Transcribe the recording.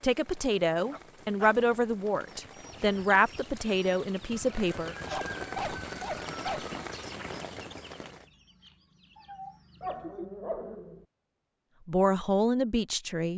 Take a potato and rub it over the wart. Then wrap the potato in a piece of paper. Bore a hole in a beech tree